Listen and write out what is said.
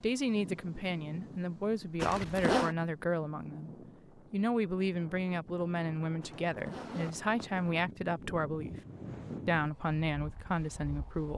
Daisy needs a companion, and the boys would be all the better for another girl among them. You know we believe in bringing up little men and women together, and it is high time we acted up to our belief. Down upon Nan with condescending approval.